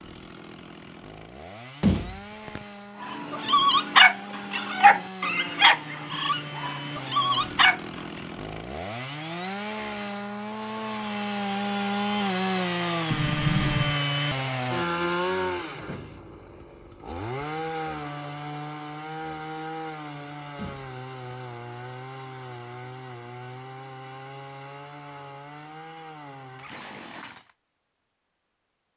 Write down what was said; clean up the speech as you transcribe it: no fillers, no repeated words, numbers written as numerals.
(no speech)